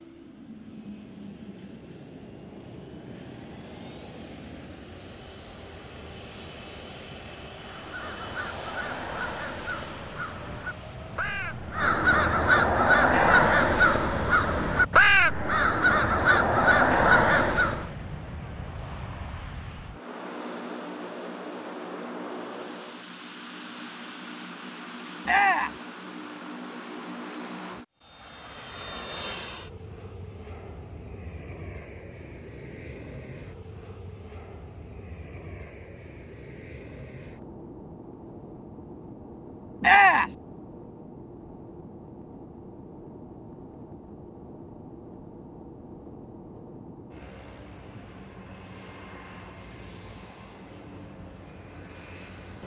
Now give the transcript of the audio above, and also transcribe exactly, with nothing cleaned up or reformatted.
(no speech)